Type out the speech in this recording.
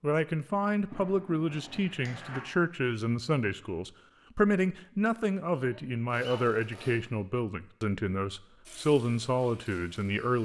but I confined public religious teachings to the churches and the Sunday schools, permitting nothing of it in my other educational buildings and in those sylvan solitudes in the early